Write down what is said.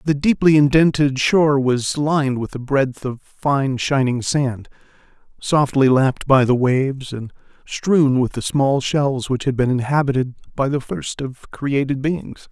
The deeply indented shore was lined with a breadth of fine shining sand, softly lapped by the waves and strewn with the small shells which had been inhabited by the first of created beings.